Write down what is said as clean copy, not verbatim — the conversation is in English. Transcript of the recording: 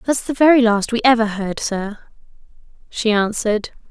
"That's the very last we ever heard, sir," she answered.